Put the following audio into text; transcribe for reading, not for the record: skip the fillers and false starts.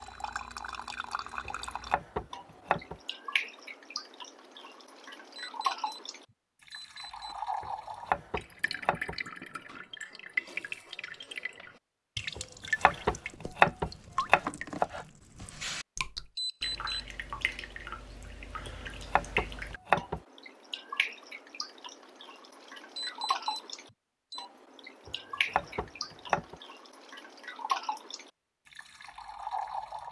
(no speech)